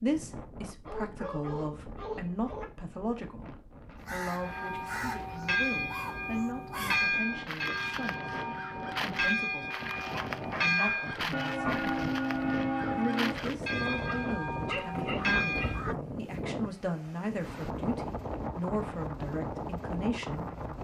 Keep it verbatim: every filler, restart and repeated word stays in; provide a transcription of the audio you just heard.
This is practical love and not pathological, a love which is seated in the will and not in the attention of strength and principles of life, and not of human. And it is this love alone which can be commanded. The action was done neither from duty nor from direct inclination,